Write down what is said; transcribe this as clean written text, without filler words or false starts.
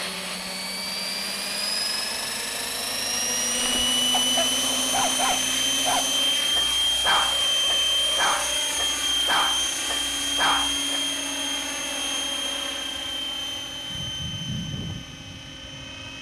(no speech)